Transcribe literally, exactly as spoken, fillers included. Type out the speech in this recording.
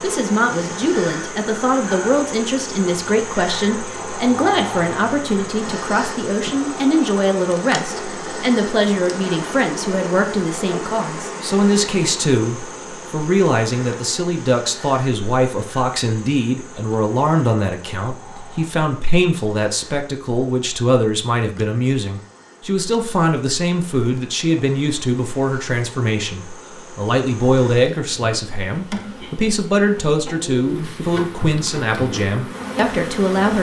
Missus Mott was jubilant at the thought of the world's interest in this great question, and glad for an opportunity to cross the ocean and enjoy a little rest, and the pleasure of meeting friends who had worked in the same cause. So in this case too, for realizing that the silly ducks thought his wife a fox indeed, and were alarmed on that account, he found painful that spectacle which to others might have been amusing. She was still fond of the same food that she had been used to before her transformation, a lightly boiled egg or slice of ham, a piece of buttered toast or two, with a little quince and apple jam. Doctor, to allow her